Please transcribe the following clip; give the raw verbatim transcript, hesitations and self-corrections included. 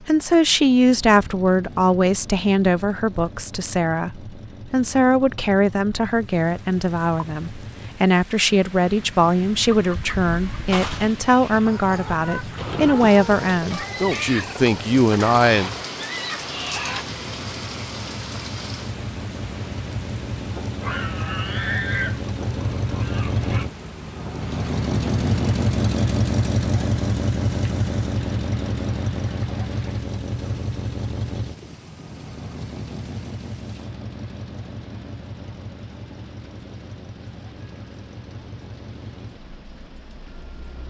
and so she used afterward always to hand over her books to Sarah, and Sarah would carry them to her garret and devour them, and after she had read each volume she would return it and tell Ermengarde about it in a way of her own. Don't you think you and I and...